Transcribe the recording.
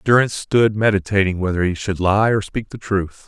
Durrance stood meditating whether he should lie or speak the truth.